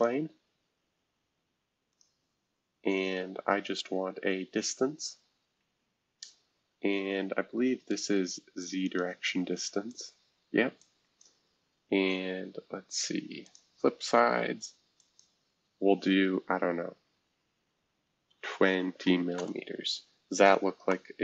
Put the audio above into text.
plane, and I just want a distance, and I believe this is z direction distance. Yep. And let's see, flip sides, we'll do, I don't know, 20 millimeters. Does that look like